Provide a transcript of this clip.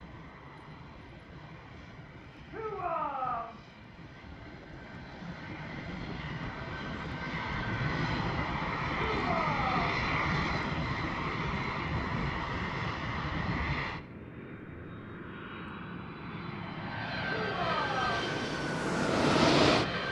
(no speech)